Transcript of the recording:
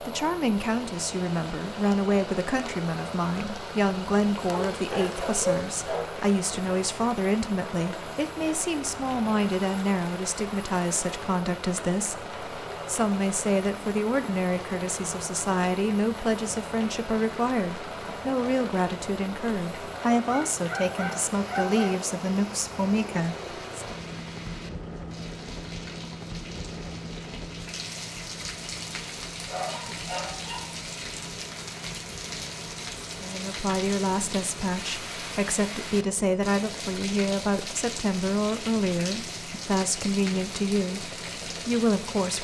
The charming countess, you remember, ran away with a countryman of mine, young Glencore of the 8th Hussars. I used to know his father intimately. It may seem small-minded and narrow to stigmatize such conduct as this. Some may say that for the ordinary courtesies of society, no pledges of friendship are required, no real gratitude incurred. I have also taken to smoke the leaves of the Nux vomica. In reply to your last dispatch, except it be to say that I look for you here about September or earlier, if that's convenient to you. You will, of course,